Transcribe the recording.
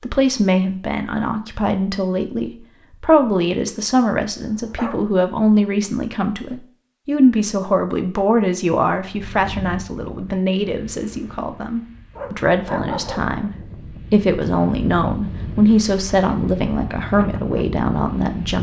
The place may have been unoccupied until lately. Probably it is the summer residence of people who have only recently come to it. You wouldn't be so horribly bored as you are if you fraternized a little with the natives, as you call them. Dreadful in his time, if it was only known, when he's so set on living like a hermit away down on that jungle.